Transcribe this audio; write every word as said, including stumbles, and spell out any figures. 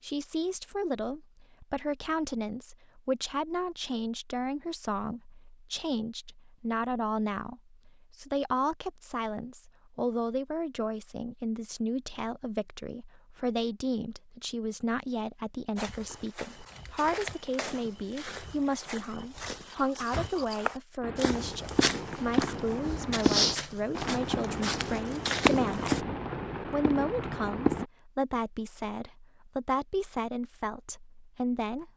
She ceased for a little, but her countenance, which had not changed during her song, changed not at all now. So they all kept silence, although they were rejoicing in this new tale of victory, for they deemed that she was not yet at the end of her speaking. Hard as the case may be, you must be hung, hung out of the way of further mischief. My spoons, my wife's throat, my children's brains, demand it. When the moment comes, let that be said, let that be said and felt, and then